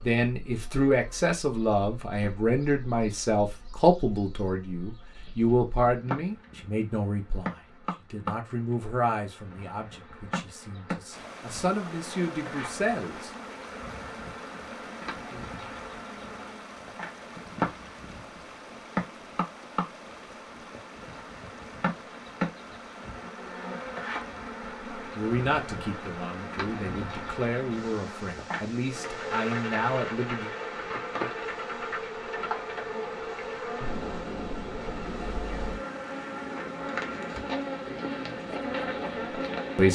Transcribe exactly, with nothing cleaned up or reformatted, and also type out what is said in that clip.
then if through excess of love I have rendered myself culpable toward you, you will pardon me? She made no reply. She did not remove her eyes from the object which she seemed to see. A son of Monsieur de Bruxelles. Were we not to keep the rendezvous, they would declare we were afraid. At least I am now at liberty.